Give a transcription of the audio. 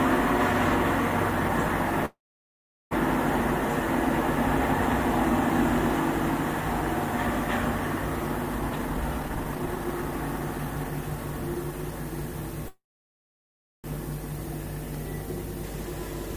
(no speech)